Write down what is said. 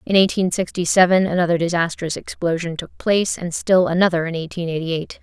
In 1867, another disastrous explosion took place, and still another in 1888.